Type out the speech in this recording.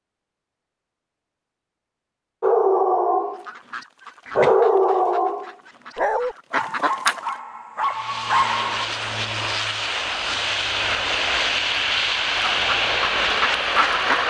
(no speech)